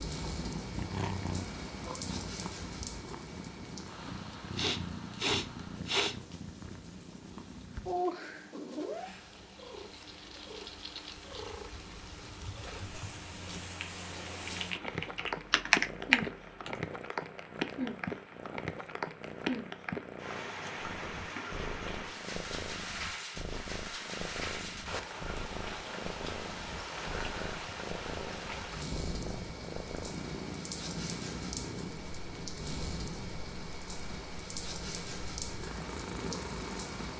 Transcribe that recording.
(no speech)